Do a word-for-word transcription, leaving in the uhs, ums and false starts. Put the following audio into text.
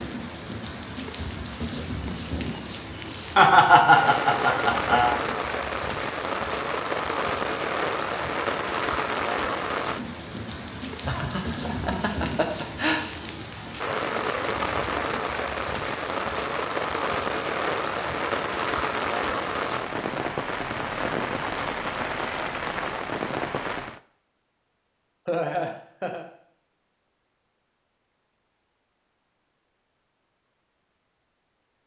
(no speech)